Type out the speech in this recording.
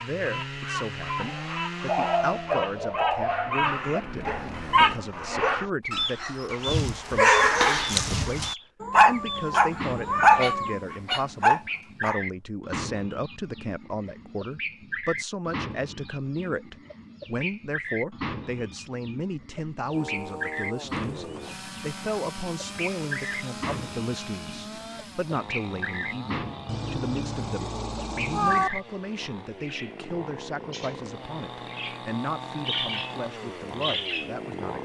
There, it so happened that the outguards of the camp were neglected because of the security that here arose from the situation of the place, and because they thought it altogether impossible not only to ascend up to the camp on that quarter, but so much as to come near it. When, therefore, they had slain many 10,000s of the Philistines, they fell upon spoiling the camp of the Philistines, but not till late in the evening, to the midst of them, and he made proclamation that they should kill their sacrifices upon it, and not feed upon the flesh with the blood, that was not